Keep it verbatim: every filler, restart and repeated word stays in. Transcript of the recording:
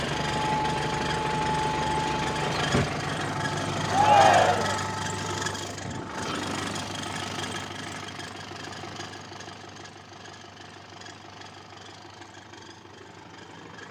(no speech)